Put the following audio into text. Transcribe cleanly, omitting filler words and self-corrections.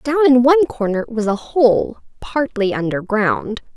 Down in one corner was a hole, partly underground.